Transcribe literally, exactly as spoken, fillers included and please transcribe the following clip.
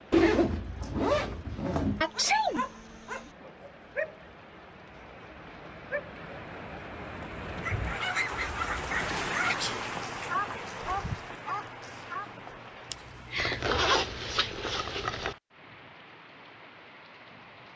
Action!